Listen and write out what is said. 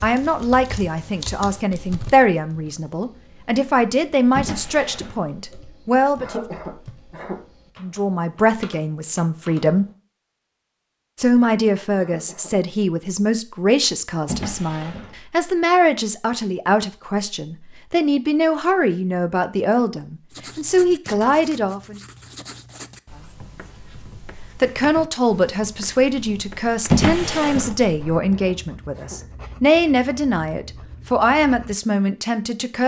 I am not likely, I think, to ask anything very unreasonable, and if I did, they might have stretched a point. Well, but I can draw my breath again with some freedom. So, my dear Fergus, said he with his most gracious cast of smile, as the marriage is utterly out of question, there need be no hurry, you know, about the earldom. And so he glided off and... that Colonel Talbot has persuaded you to curse 10 times a day your engagement with us. Nay, never deny it, for I am at this moment tempted to curse